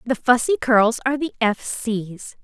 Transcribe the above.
The fussy curls are the FCs.